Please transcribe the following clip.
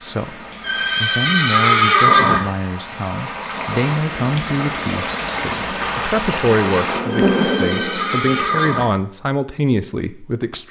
So, if any more rejected admirers come, they may come through the teeth. The preparatory works of the key stage are being carried on simultaneously with extreme